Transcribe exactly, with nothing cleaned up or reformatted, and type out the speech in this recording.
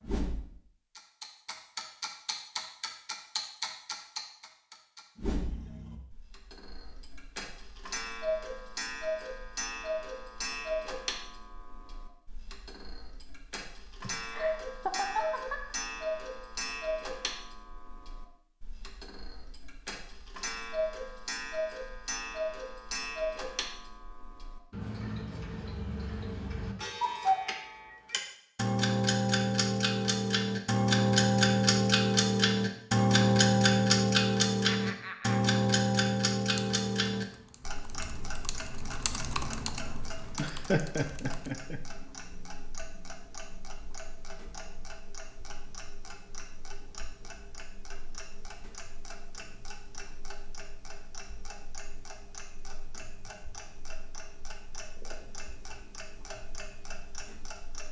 (no speech)